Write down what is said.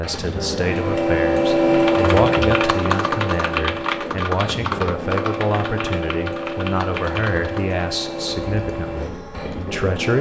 As to the state of affairs, in walking up to the young commander and watching for a favorable opportunity, when not overheard, he asked significantly, "Treachery?"